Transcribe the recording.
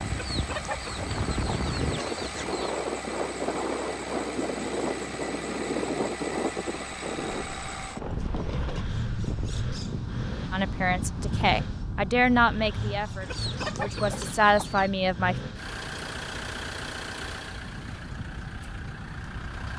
On appearance of decay. I dare not make the effort, which was to satisfy me of my